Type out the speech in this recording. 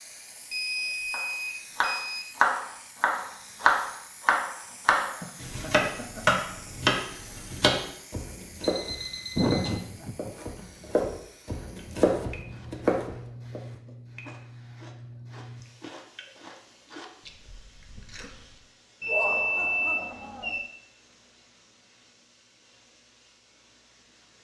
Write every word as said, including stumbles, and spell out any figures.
(no speech)